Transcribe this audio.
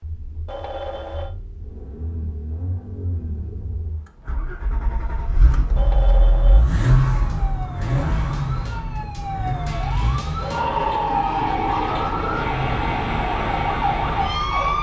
(no speech)